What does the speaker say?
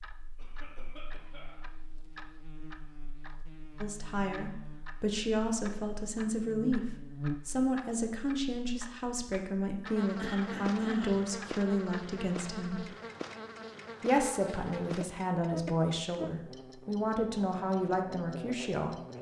Higher, but she also felt a sense of relief, somewhat as a conscientious housebreaker might feel upon finding the door securely locked against him. "Yes," said Putney with his hand on his boy's shoulder. "We wanted to know how you liked the Mercutio.